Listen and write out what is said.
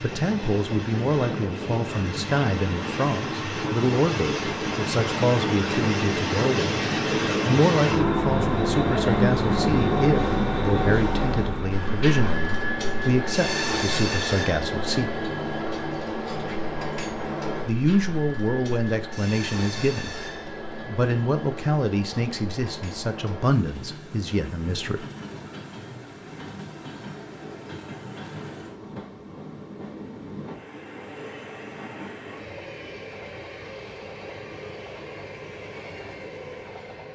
But tadpoles would be more likely to fall from the sky than would frogs, little or big, if such falls be attributed to whirlwinds, and more likely to fall from the Super Sargasso Sea if, though very tentatively and provisionally, we accept the Super Sargasso Sea. The usual whirlwind explanation is given, but in what locality snakes exist in such abundance is yet a mystery.